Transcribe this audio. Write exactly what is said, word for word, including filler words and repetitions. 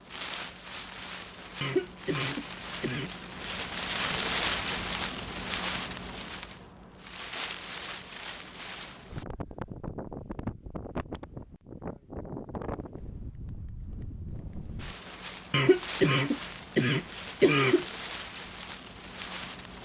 (no speech)